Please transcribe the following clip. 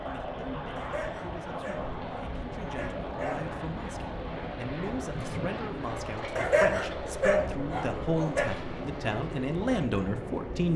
Infantry general arrived from Moscow, and news of the surrender of Moscow to the French spread through the whole town. The town and a landowner 14